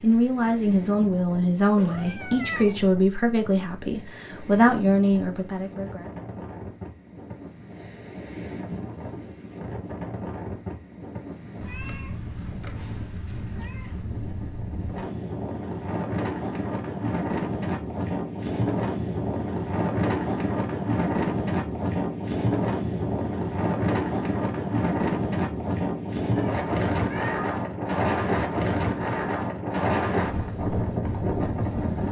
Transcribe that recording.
In realizing his own will in his own way, each creature would be perfectly happy, without yearning or pathetic regret.